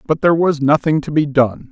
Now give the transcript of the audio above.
but there was nothing to be done.